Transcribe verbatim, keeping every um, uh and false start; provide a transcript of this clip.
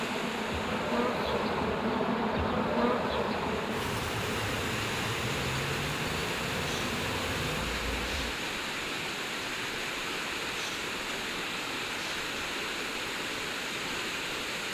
(no speech)